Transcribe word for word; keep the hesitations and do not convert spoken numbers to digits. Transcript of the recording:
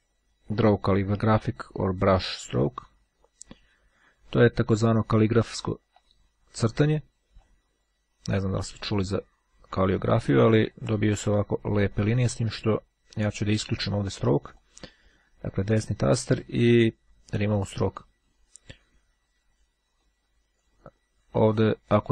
Draw Calligraph Graphic or Brush Stroke. To je takozvano kaligrafsko crtanje. Ne znam da li ste čuli za kaliografiju, ali dobiju se ovako lepe linije, s tim što ja ću da isključim ovdje stroke. Dakle, desni taster i remove stroke. Ovdje, ako